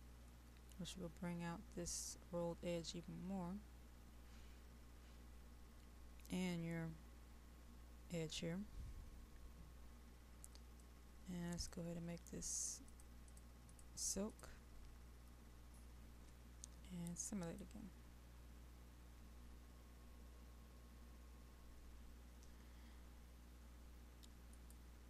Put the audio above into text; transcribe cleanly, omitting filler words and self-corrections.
which will bring out this rolled edge even more, and your edge here. And let's go ahead and make this silk and simulate again.